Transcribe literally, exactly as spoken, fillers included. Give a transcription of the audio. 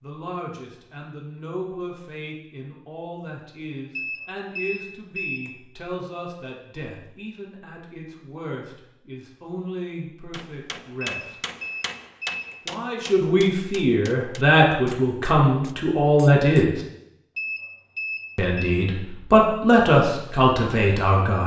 The largest and the nobler faith in all that is and is to be tells us that death, even at its worst, is only perfect rest. Why should we fear that which will come to all that is? Candide, but let us cultivate our garden.